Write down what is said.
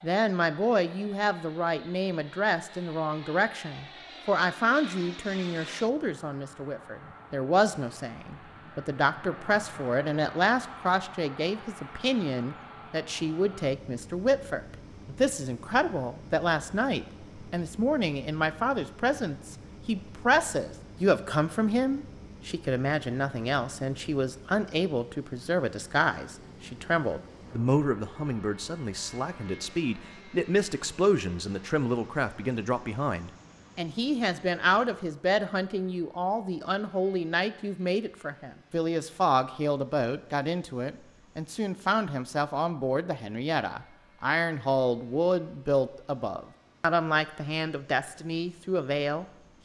Then, my boy, you have the right name addressed in the wrong direction, for I found you turning your shoulders on Mr. Whitford. There was no saying, but the doctor pressed for it, and at last Crossjay gave his opinion that she would take Mr. Whitford. But this is incredible, that last night and this morning in my father's presence he presses. You have come from him? She could imagine nothing else, and she was unable to preserve a disguise. She trembled. The motor of the Hummingbird suddenly slackened its speed. It missed explosions, and the trim little craft began to drop behind. And he has been out of his bed hunting you all the unholy night you've made it for him. Phileas Fogg hailed a boat, got into it, and soon found himself on board the Henrietta, iron-hulled, wood-built above. Not unlike the hand of destiny through a veil,